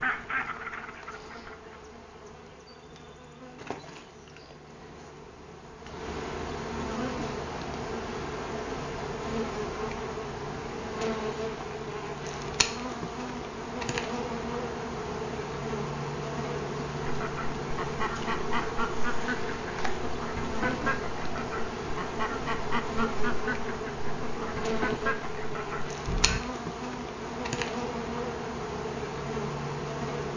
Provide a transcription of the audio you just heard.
(no speech)